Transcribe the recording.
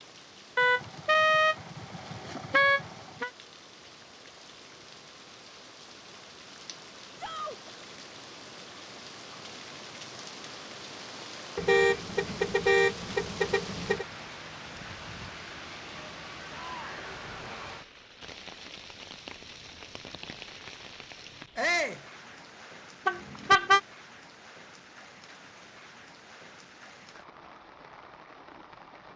(no speech)